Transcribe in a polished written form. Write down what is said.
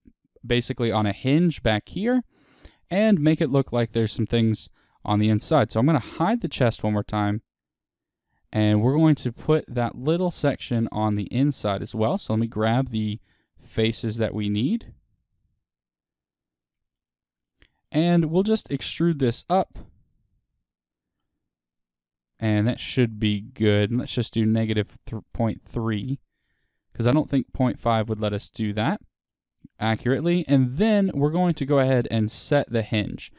basically on a hinge back here and make it look like there's some things on the inside. So I'm going to hide the chest one more time, and we're going to put that little section on the inside as well. So let me grab the faces that we need, and we'll just extrude this up, and that should be good. Let's just do -0.3, because I don't think 0.5 would let us do that accurately. And then we're going to go ahead and set the hinge.